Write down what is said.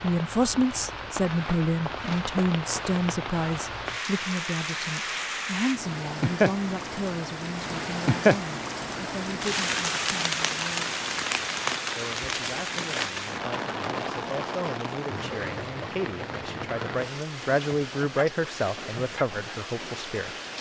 "Reinforcements?" said Napoleon in a tone of stern surprise, looking at the adjutant, a handsome man whose long black curls arranged like an old man, as though he did not understand the words. There were Mrs. Ashley and also in the need of cheering, and Katie, as she tried to brighten them, gradually grew bright herself and recovered her hopeful spirit.